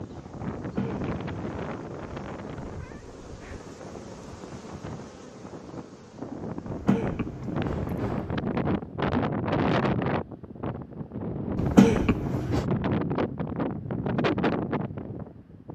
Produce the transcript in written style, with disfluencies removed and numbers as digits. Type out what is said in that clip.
(no speech)